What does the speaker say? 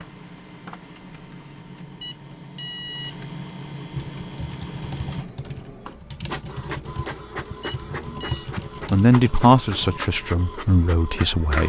And then departed Sir Tristram and rode his way.